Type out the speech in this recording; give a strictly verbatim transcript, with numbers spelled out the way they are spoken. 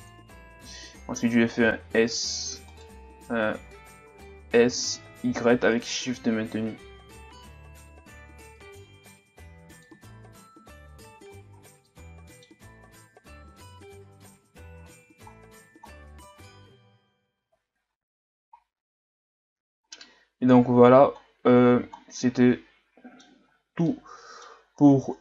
Ensuite, je vais faire S, euh, S, Y avec Shift maintenu. Et donc voilà, euh, c'était tout pour